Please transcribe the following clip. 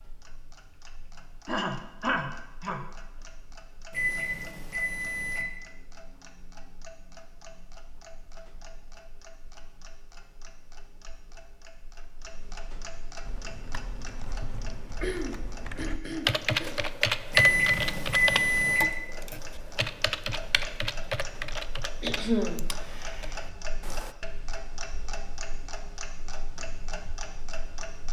(no speech)